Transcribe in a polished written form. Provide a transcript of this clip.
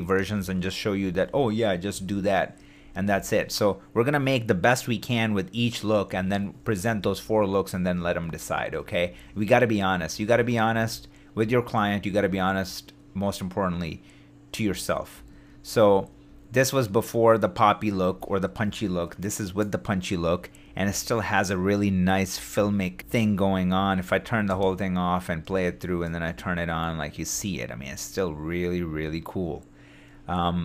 versions and just show you that, oh yeah, just do that and that's it. So we're gonna make the best we can with each look and then present those 4 looks and then let them decide. Okay, we got to be honest. You got to be honest with your client. You got to be honest, most importantly, to yourself. So this was before the poppy look or the punchy look. This is with the punchy look, and it still has a really nice filmic thing going on. If I turn the whole thing off and play it through and then I turn it on, like you see it, I mean, it's still really, really cool.